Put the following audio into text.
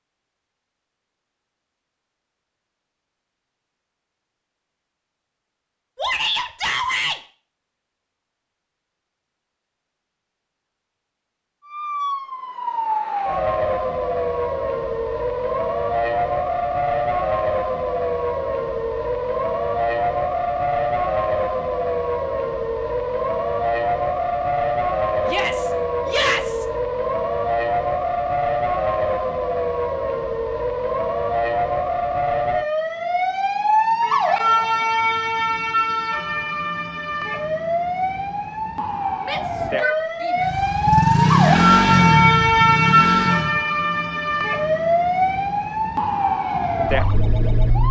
What are you doing? Yes! Yes! Mr. Penis. There.